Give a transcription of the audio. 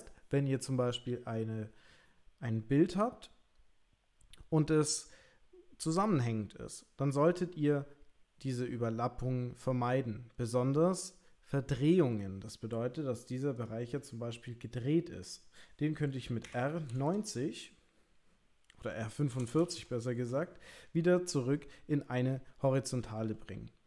wenn ihr zum Beispiel ein Bild habt und es zusammenhängend ist, dann solltet ihr diese Überlappungen vermeiden, besonders Verdrehungen. Das bedeutet, dass dieser Bereich jetzt zum Beispiel gedreht ist. Den könnte ich mit R90 oder R45 besser gesagt, wieder zurück in eine Horizontale bringen.